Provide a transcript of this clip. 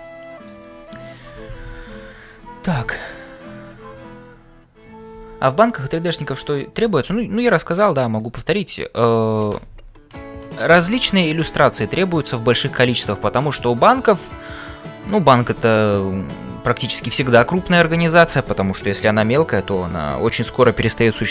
Так. А в банках 3D-шников что требуется? Ну, я рассказал, да, могу повторить. Различные иллюстрации требуются в больших количествах, потому что у банков... Ну, банк это практически всегда крупная организация, потому что если она мелкая, то она очень скоро перестает существовать.